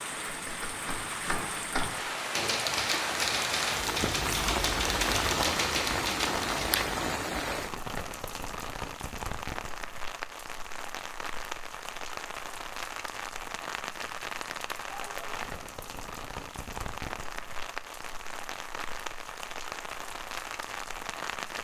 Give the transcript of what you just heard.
(no speech)